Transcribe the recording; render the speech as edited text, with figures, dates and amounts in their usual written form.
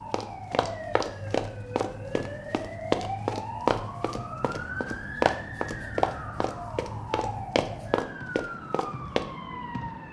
(no speech)